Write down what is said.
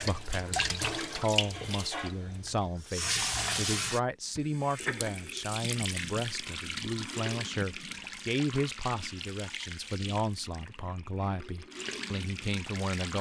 Buck Patterson, tall, muscular, and solemn-faced, with his bright city marshal badge shining on the breast of his blue flannel shirt, gave his posse directions for the onslaught upon Calliope. When he came from one of the